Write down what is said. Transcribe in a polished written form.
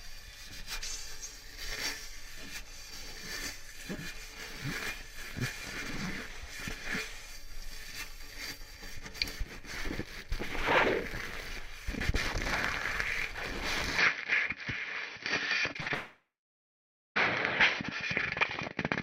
(no speech)